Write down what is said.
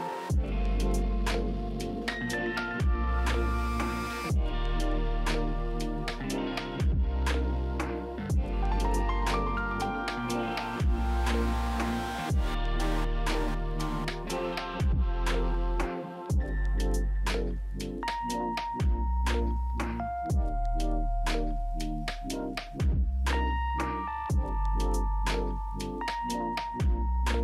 (no speech)